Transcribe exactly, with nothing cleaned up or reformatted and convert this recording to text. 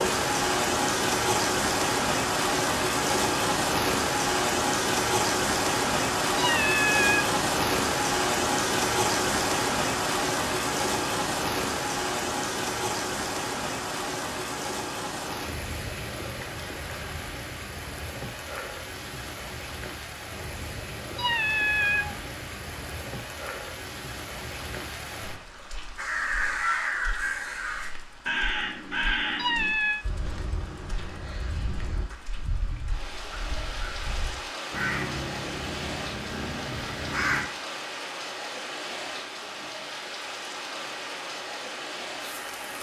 (no speech)